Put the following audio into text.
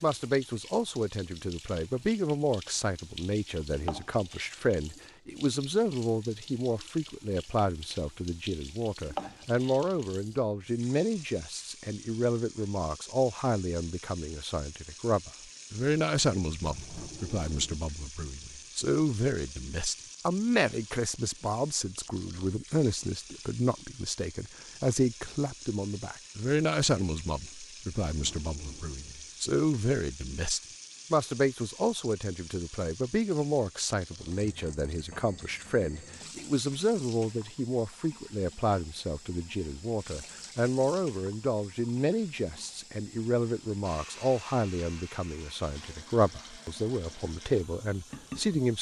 Master Bates was also attentive to the play, but being of a more excitable nature than his accomplished friend, it was observable that he more frequently applied himself to the gin and water, and moreover indulged in many jests and irrelevant remarks, all highly unbecoming a scientific rubber. "Very nice animals, Bob," replied Mr. Bumble approvingly. "So very domestic." "A Merry Christmas, Bob," said Scrooge, with an earnestness that could not be mistaken, as he clapped him on the back. "Very nice animals, Bob," replied Mr. Bumble approvingly. "So very domestic." Master Bates was also attentive to the play, but being of a more excitable nature than his accomplished friend, it was observable that he more frequently applied himself to the gin and water, and moreover indulged in many jests and irrelevant remarks, all highly unbecoming a scientific rubber. There were upon the table, and seating himself